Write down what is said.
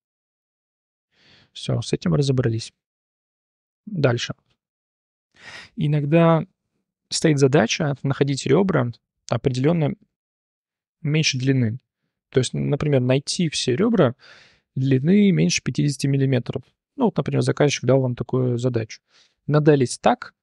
Все, с этим разобрались. Дальше. Иногда стоит задача находить ребра определенно меньше длины. То есть, например, найти все ребра длины меньше 50 мм. Ну, вот, например, заказчик дал вам такую задачу. Надо лезть так,